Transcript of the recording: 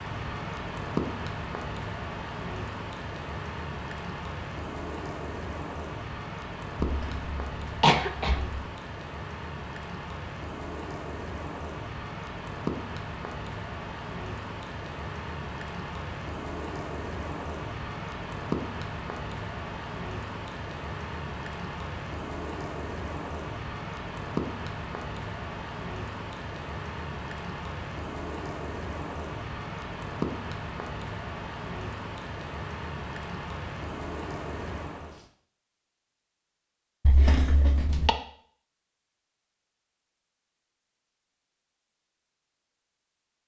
(no speech)